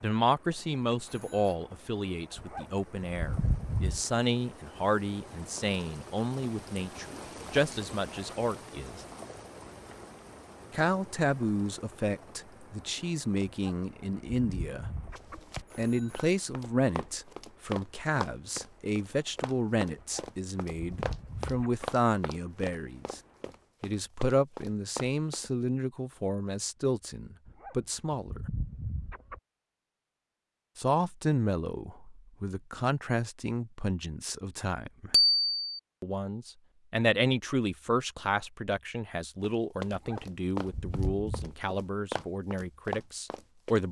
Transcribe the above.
Democracy most of all affiliates with the open air, is sunny and hearty and sane only with nature, just as much as art is. Cow taboos affect the cheese-making in India, and in place of rennet from calves, a vegetable rennet is made from withania berries. It is put up in the same cylindrical form as Stilton, but smaller. Soft and mellow, with the contrasting pungence of time. And that any truly first-class production has little or nothing to do with the rules and calibers of ordinary critics, or the